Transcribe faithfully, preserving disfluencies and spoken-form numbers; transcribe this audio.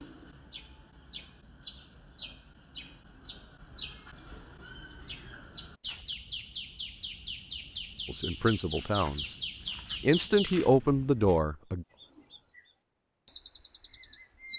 In principal towns. Instant he opened the door, a